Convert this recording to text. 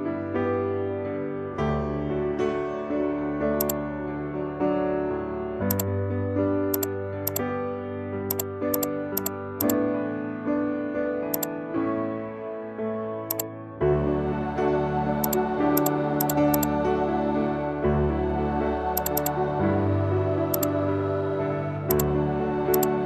(no speech)